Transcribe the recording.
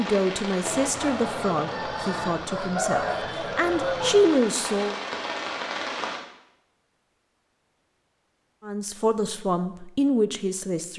Go to my sister the frog, he thought to himself, and she will so once for the swamp in which his sister